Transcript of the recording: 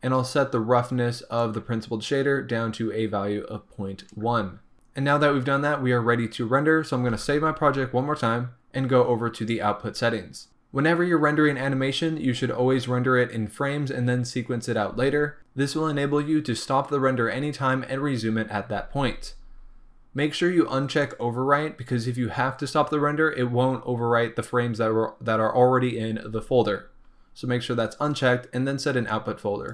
and I'll set the roughness of the principled shader down to a value of 0.1. And now that we've done that, we are ready to render. So I'm going to save my project one more time and go over to the output settings. Whenever you're rendering animation, you should always render it in frames and then sequence it out later. This will enable you to stop the render anytime and resume it at that point. Make sure you uncheck overwrite, because if you have to stop the render, it won't overwrite the frames that are already in the folder. So make sure that's unchecked and then set an output folder.